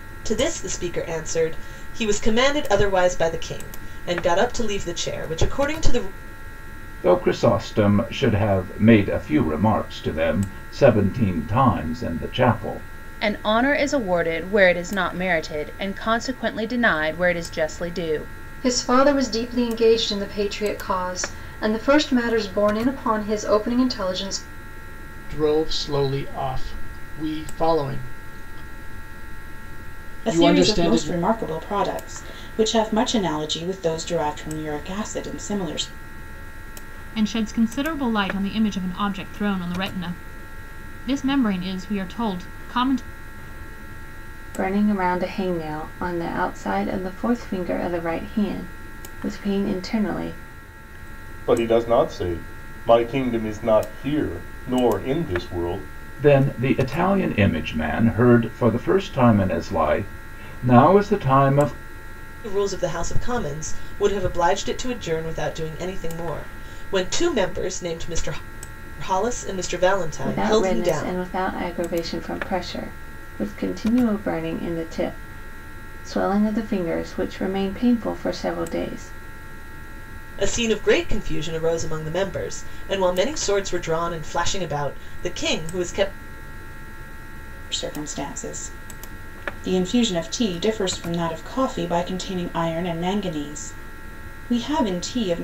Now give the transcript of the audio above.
To this the Speaker answered, he was commanded otherwise by the King, and got up to leave the chair, which according to the... Though Chrysostom should have made a few remarks to them 17 times in the chapel. And honor is awarded where it is not merited, and consequently denied where it is justly due. His father was deeply engaged in the patriot cause, and the first matters borne in upon his opening intelligence drove slowly off, we following. A series of most remarkable products, which have much analogy with those derived from uric acid and similar, and sheds considerable light on the image of an object thrown on the retina. This membrane is, we are told, common to running around a hangnail on the outside of the 4th finger of the right hand, with pain internally. But he does not say, my kingdom is not here, nor in this world. Then the Italian image man heard for the first time in his life, now is the time of... The rules of the House of Commons would have obliged it to adjourn without doing anything more, when 2 members, named Mr. Hollis and Mr. Valentine, held him down. And without aggravation from pressure, with continual burning in the tip, swelling of the fingers, which remained painful for several days. A scene of great confusion arose among the members, and while many swords were drawn and flashing about, the King, who was kept circumstances. The infusion of tea differs from that of coffee by containing iron and manganese. We have in tea of